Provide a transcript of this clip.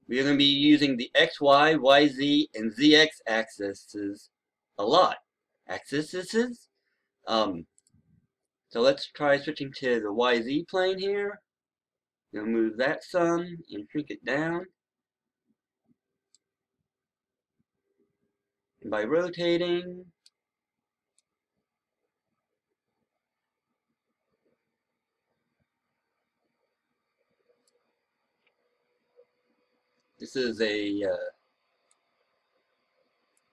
we're going to be using the XY, YZ, and ZX axes a lot. So let's try switching to the YZ plane here. We'll move that some and shrink it down. And by rotating, this is a